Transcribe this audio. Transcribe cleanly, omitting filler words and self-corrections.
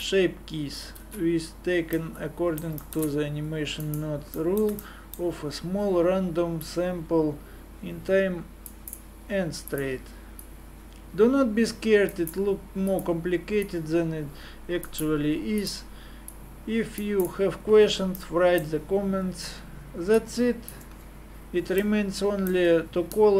shape keys with taken according to the animation node rule of a small random sample in time and straight. Do not be scared, it looks more complicated than it actually is. If you have questions, write the comments. That's it. It remains only to call